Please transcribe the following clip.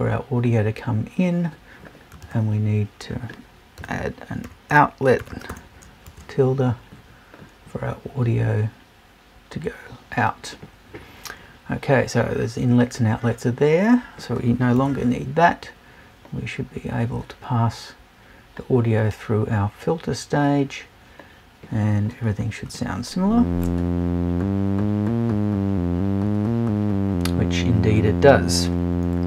for our audio to come in, and we need to add an outlet tilde for our audio to go out. Okay, so there's inlets and outlets are there, so we no longer need that. We should be able to pass the audio through our filter stage and everything should sound similar, which indeed it does.